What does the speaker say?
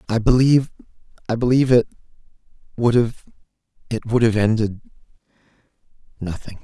I believe it would have ended nothing.